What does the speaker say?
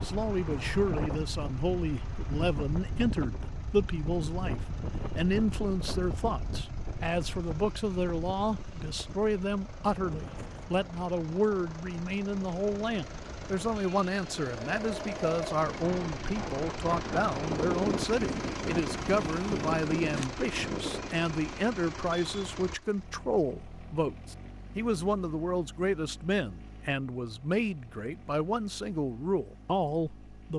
Slowly but surely, this unholy leaven entered the people's life and influenced their thoughts. As for the books of their law, destroy them utterly. Let not a word remain in the whole land. There's only one answer, and that is because our own people talk down their own city. It is governed by the ambitious and the enterprises which control votes. He was one of the world's greatest men, and was made great by one single rule: all the